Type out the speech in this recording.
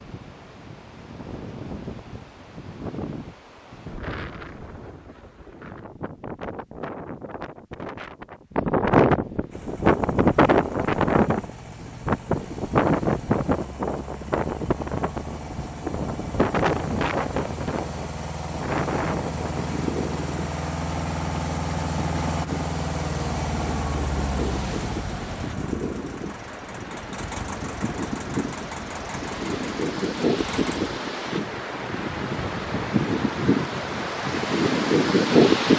(no speech)